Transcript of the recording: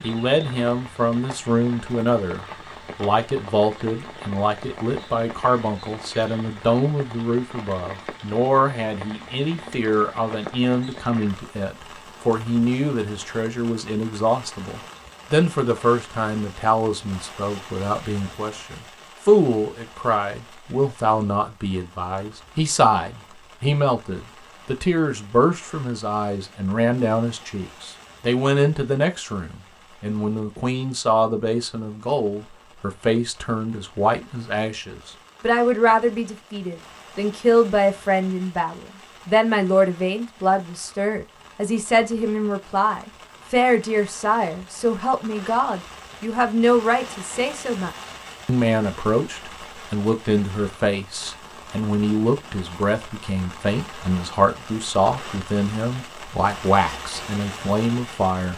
He led him from this room to another, like it vaulted, and like it lit by a carbuncle set in the dome of the roof above. Nor had he any fear of an end coming to it, for he knew that his treasure was inexhaustible. Then for the first time the talisman spoke without being questioned. "Fool," it cried, "wilt thou not be advised?" He sighed. He melted. The tears burst from his eyes and ran down his cheeks. They went into the next room, and when the queen saw the basin of gold, her face turned as white as ashes. "But I would rather be defeated than killed by a friend in battle." Then my Lord Yvain's blood was stirred, as he said to him in reply, "Fair dear sire, so help me God, you have no right to say so much." The man approached and looked into her face, and when he looked his breath became faint and his heart grew soft within him like wax in a flame of fire.